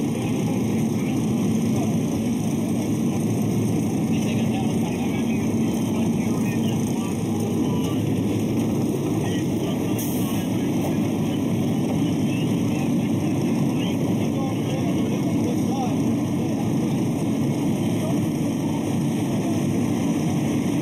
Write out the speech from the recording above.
(no speech)